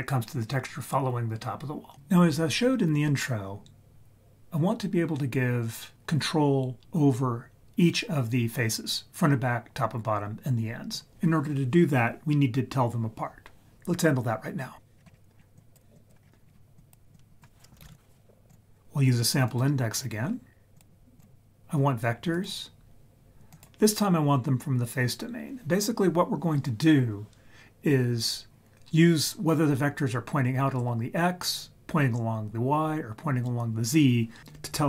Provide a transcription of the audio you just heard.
it comes to the texture following the top of the wall. Now, as I showed in the intro, I want to be able to give control over each of the faces, front and back, top and bottom, and the ends. In order to do that, we need to tell them apart. Let's handle that right now. We'll use a sample index again. I want vectors. This time I want them from the face domain. Basically what we're going to do is use whether the vectors are pointing out along the X, pointing along the Y, or pointing along the Z to tell